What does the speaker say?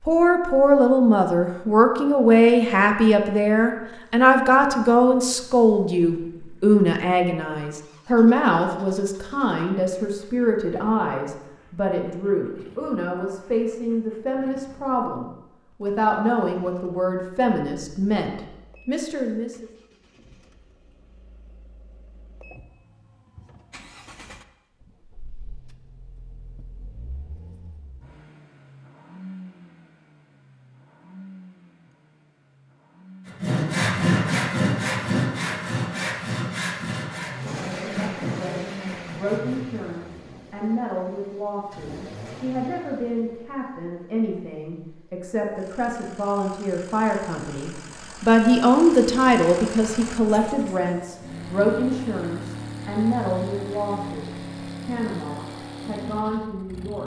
Poor little mother, working away happy up there, and I've got to go and scold you, Una agonized. Her mouth was as kind as her spirited eyes, but it drooped. Una was facing the feminist problem, without knowing what the word feminist meant. Mr. and Mrs. broken terms and meddled with lawsuits. He had never been captain of anything except the Crescent Volunteer Fire Company, but he owned the title because he collected rents, wrote insurance, and meddled with lawsuits. Panama had gone to New York.